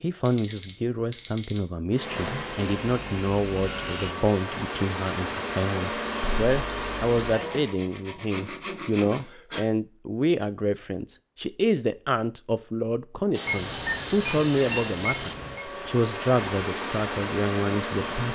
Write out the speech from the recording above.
He found Mrs. Gilroy something of a mystery, and did not know what was the bond between her and Sir Simon. Well, I was at Reading with him, and we are great friends. She is the aunt of Lord Coniston, who told me about the matter. She was dragged by the startled young man into the